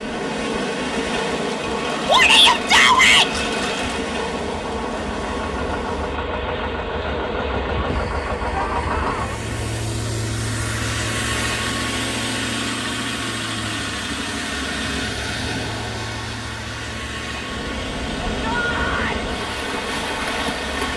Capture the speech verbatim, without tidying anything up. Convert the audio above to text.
What are you doing?